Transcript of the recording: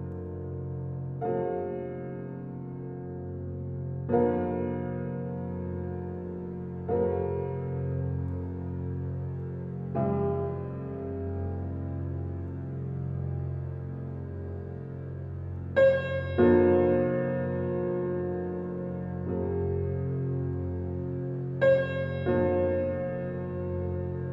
(no speech)